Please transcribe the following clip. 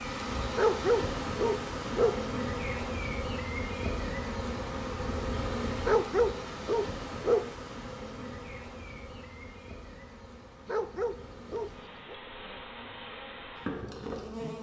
(no speech)